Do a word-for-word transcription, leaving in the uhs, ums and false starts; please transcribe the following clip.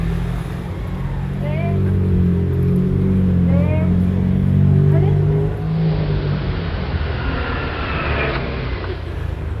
(no speech)